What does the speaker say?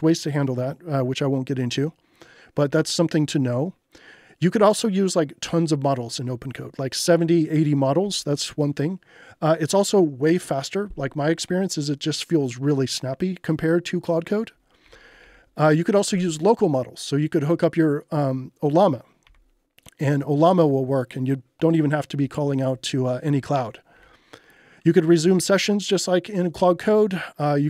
ways to handle that, which I won't get into, but that's something to know. You could also use like tons of models in OpenCode, like 70, 80 models. That's one thing. It's also way faster. Like my experience is it just feels really snappy compared to Claude Code. You could also use local models. So you could hook up your Ollama, and Ollama will work, and you don't even have to be calling out to any cloud. You could resume sessions just like in Claude Code. You